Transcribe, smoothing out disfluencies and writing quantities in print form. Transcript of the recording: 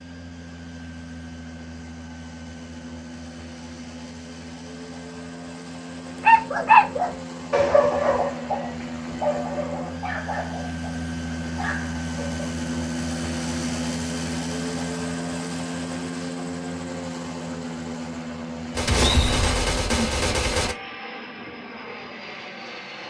(no speech)